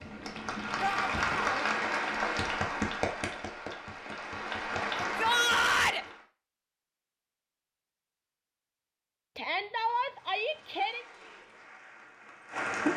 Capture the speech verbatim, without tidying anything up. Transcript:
God! ten dollars? Are you kidding?